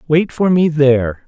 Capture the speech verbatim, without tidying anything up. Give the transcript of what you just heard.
Wait for me there.